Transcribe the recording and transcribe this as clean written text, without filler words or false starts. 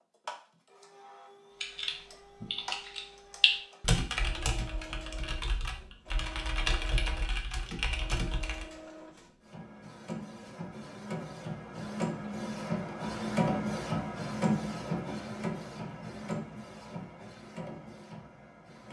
(no speech)